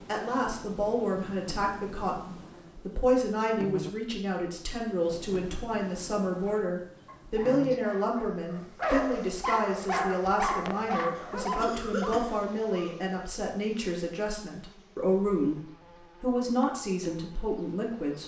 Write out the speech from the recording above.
At last the bollworm had attacked the cotton. The poison ivy was reaching out its tendrils to entwine the summer border. The millionaire lumberman, thinly disguised as the Alaska miner, was about to engulf our Millie and upset nature's adjustment. O'Roon, who was not seasoned to potent liquids,